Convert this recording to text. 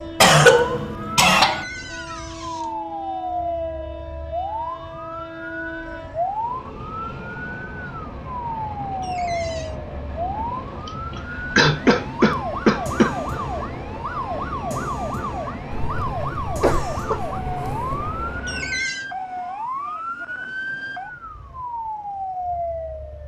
(no speech)